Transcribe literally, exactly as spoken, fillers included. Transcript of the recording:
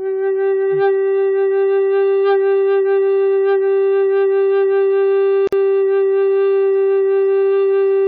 (no speech)